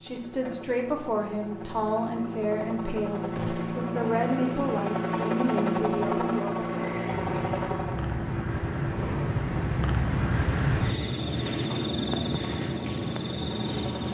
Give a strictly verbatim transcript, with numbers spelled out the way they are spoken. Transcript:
She stood straight before him, tall and fair and pale, with the red maple light streaming in through the open door behind her.